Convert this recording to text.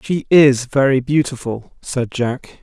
"She is very beautiful," said Jack.